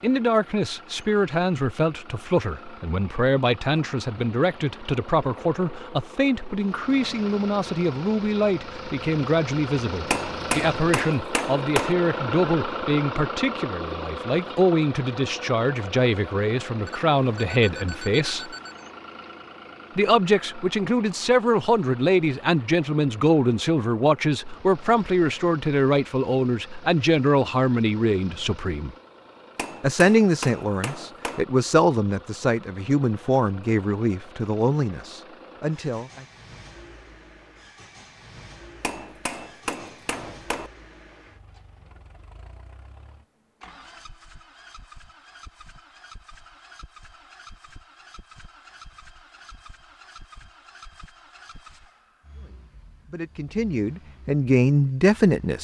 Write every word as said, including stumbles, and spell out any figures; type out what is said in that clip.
In the darkness, spirit hands were felt to flutter, and when prayer by tantras had been directed to the proper quarter, a faint but increasing luminosity of ruby light became gradually visible. The apparition of the etheric double being particularly lifelike, owing to the discharge of Jaivic rays from the crown of the head and face. The objects, which included several hundred ladies' and gentlemen's gold and silver watches, were promptly restored to their rightful owners, and general harmony reigned supreme. Ascending the Saint Lawrence, it was seldom that the sight of a human form gave relief to the loneliness, until... But it continued and gained definiteness.